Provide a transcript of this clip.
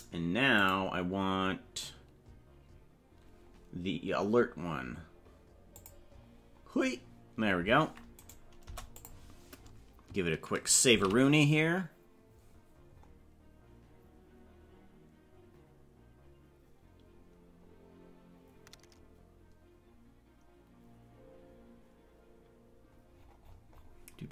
And now I want the alert one. Hui! There we go. Give it a quick save-a-rooney here.